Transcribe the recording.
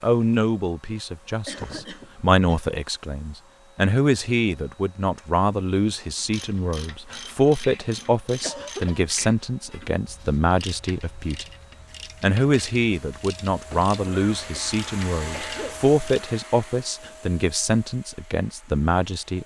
"O noble piece of justice," mine author exclaims, "and who is he that would not rather lose his seat and robes, forfeit his office, than give sentence against the majesty of beauty? And who is he that would not rather lose his seat and robes, forfeit his office, than give sentence against the majesty